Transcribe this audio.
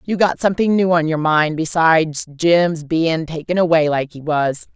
You got something new on your mind besides Jim's being taken away like he was.